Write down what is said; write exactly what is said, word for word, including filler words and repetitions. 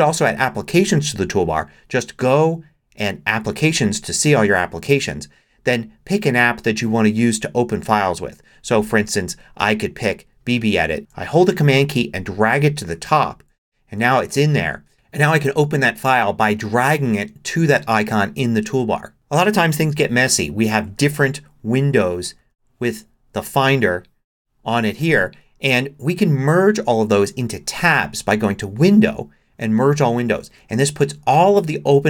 also add applications to the toolbar, just go and applications to see all your applications. Then pick an app that you want to use to open files with. So for instance I could pick BBEdit. I hold the Command key and drag it to the top and now it's in there. And now I can open that file by dragging it to that icon in the toolbar. A lot of times things get messy. We have different windows with the Finder on it here and we can merge all of those into tabs by going to Window and merge all windows. And this puts all of the open